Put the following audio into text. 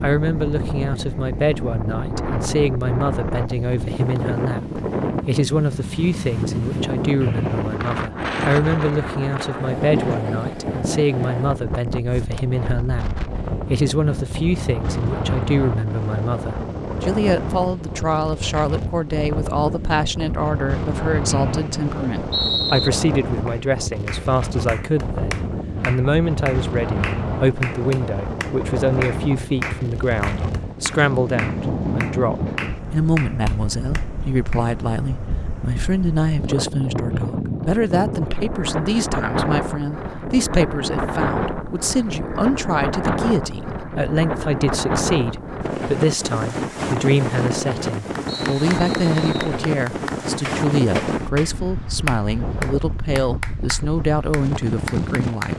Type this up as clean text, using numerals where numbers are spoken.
I remember looking out of my bed one night and seeing my mother bending over him in her lap. It is one of the few things in which I do remember my mother. I remember looking out of my bed one night and seeing my mother bending over him in her lap. It is one of the few things in which I do remember my mother. Juliet followed the trial of Charlotte Corday with all the passionate ardor of her exalted temperament. I proceeded with my dressing as fast as I could then, and the moment I was ready, opened the window, which was only a few feet from the ground, scrambled out, and dropped. "In a moment, mademoiselle," he replied lightly. "My friend and I have just finished our talk." "Better that than papers in these times, my friend. These papers, if found, would send you untried to the guillotine." At length I did succeed, but this time the dream had a setting. Holding back the heavy portiere stood Juliet, graceful, smiling, a little pale, this no doubt owing to the flickering light.